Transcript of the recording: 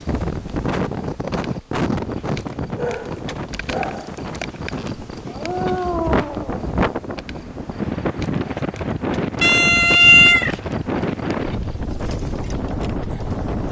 (no speech)